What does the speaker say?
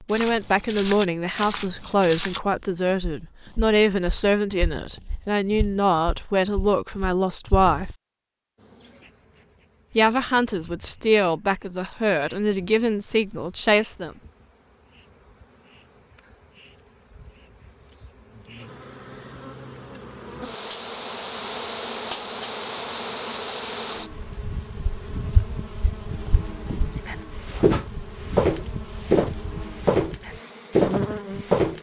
When he went back in the morning the house was closed and quite deserted, not even a servant in it, and I knew not where to look for my lost wife. The other hunters would steal back of the herd and at a given signal chase them.